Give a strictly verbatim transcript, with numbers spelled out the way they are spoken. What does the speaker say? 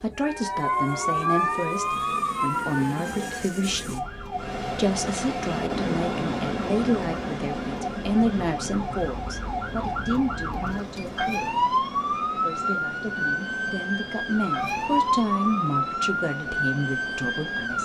I tried to stop them, saying them first, went on Margaret feverishly, just as he tried to make an act ladylike with their feet and their knives and forks, but it didn't do them much of good. First they laughed at me, then they got mad. For a time Margaret regarded him with troubled eyes.